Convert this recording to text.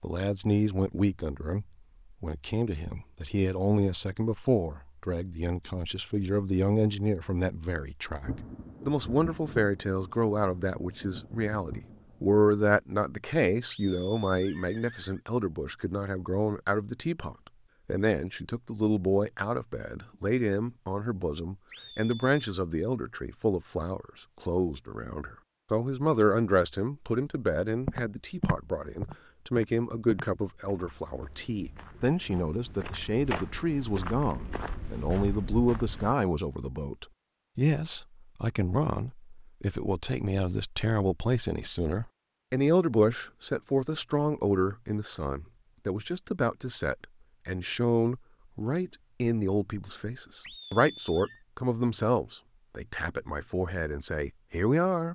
The lad's knees went weak under him when it came to him that he had only a second before dragged the unconscious figure of the young engineer from that very track. The most wonderful fairy tales grow out of that which is reality. Were that not the case, my magnificent elderbush could not have grown out of the teapot. And then she took the little boy out of bed, laid him on her bosom, and the branches of the elder tree, full of flowers, closed around her. So his mother undressed him, put him to bed, and had the teapot brought in to make him a good cup of elderflower tea. Then she noticed that the shade of the trees was gone, and only the blue of the sky was over the boat. "Yes, I can run, if it will take me out of this terrible place any sooner." And the elderbush set forth a strong odor in the sun that was just about to set, and shone right in the old people's faces. The right sort come of themselves. They tap at my forehead and say, "Here we are."